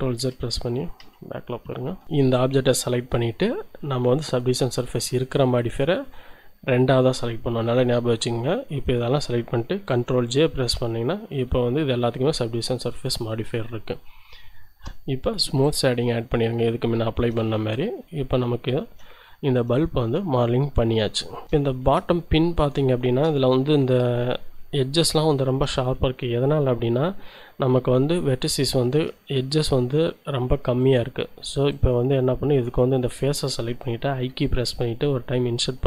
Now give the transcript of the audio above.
Ctrl+Z press பண்ணி பேக்கில் போயிருங்க. இந்த ஆப்ஜெக்டை செலக்ட் பண்ணிவிட்டு நம்ம வந்து சப்டிவிஷன் சர்ஃபேஸ் இருக்கிற மாடிஃபையரை ரெண்டாவதாக செலக்ட் பண்ணோம். நல்லா ஞாபகம் வச்சுக்கோங்க. இப்போ இதெல்லாம் செலக்ட் பண்ணிட்டு Ctrl+J ப்ரெஸ் பண்ணிங்கன்னா இப்போ வந்து இது எல்லாத்துக்குமே சப்டிவிஷன் சர்ஃபேஸ் மாடிஃபையர் இருக்குது. இப்போ ஸ்மூத் ஷேடிங் ஆட் பண்ணிடுங்க, இதுக்கு முன்னே அப்ளை பண்ண மாதிரி. இப்போ நமக்கு இந்த பல்ப் வந்து மாடலிங் பண்ணியாச்சு. இந்த பாட்டம் பின் பார்த்திங்க அப்படின்னா இதில் வந்து இந்த எட்ஜஸ்லாம் வந்து ரொம்ப ஷார்ப்பாக இருக்குது. எதனால் அப்படின்னா நமக்கு வந்து வெர்டிசஸ் வந்து எட்ஜஸ் வந்து ரொம்ப கம்மியாக இருக்குது. ஸோ இப்போ வந்து என்ன பண்ணணும், இதுக்கு வந்து இந்த ஃபேஸை செலக்ட் பண்ணிவிட்டு ஐ கீ ப்ரெஸ் பண்ணிவிட்டு ஒரு டைம் இன்சர்ட்